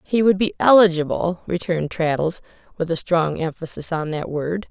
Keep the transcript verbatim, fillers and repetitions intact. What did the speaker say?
He would be eligible, returned Traddles, with a strong emphasis on that word,